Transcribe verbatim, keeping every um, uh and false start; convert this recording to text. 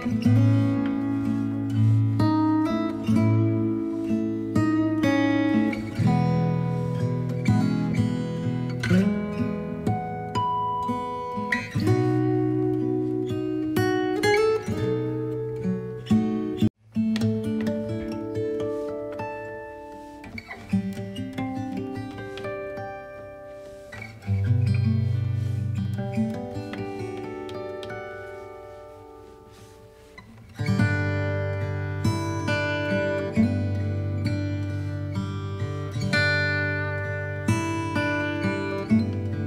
(no speech)